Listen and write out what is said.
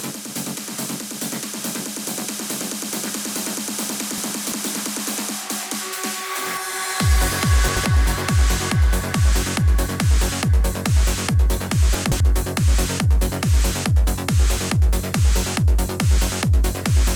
(no speech)